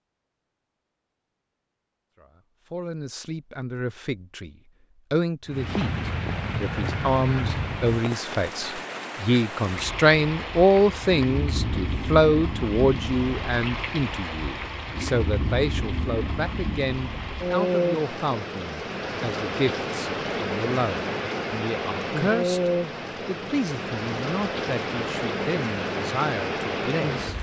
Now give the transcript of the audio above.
fallen asleep under a fig tree, owing to the heat, with his arms over his face. Ye constrain all things to flow towards you and into you, so that they shall flow back again out of your fountain as the gifts of your love. Ye are cursed, it pleaseth me not that ye should then desire to bless.